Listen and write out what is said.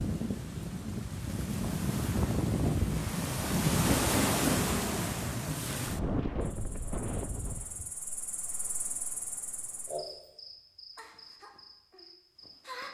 (no speech)